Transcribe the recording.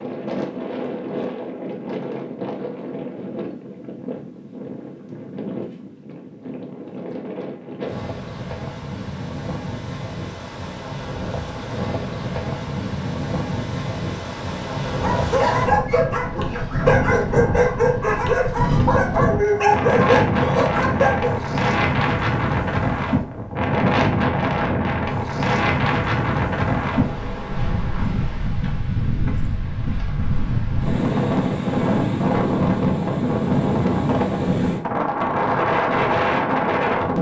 (no speech)